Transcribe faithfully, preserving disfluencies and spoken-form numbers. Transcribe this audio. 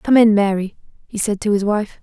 "Come in, Mary," he said to his wife.